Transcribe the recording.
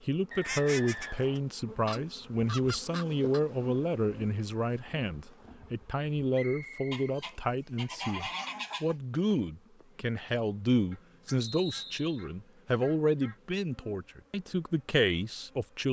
He looked at her with pained surprise when he was suddenly aware of a letter in his right hand, a tiny letter folded up tight and sealed. What good can hell do, since those children have already been tortured? I took the case of children